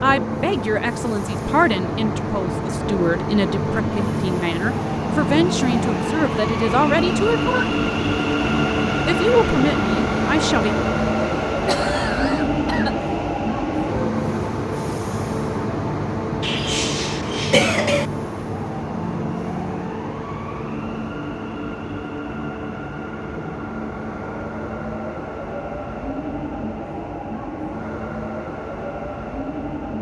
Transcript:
I beg your excellency's pardon, interposed the steward in a deprecating manner, for venturing to observe that it is already 2 o'clock. If you will permit me, I shall be...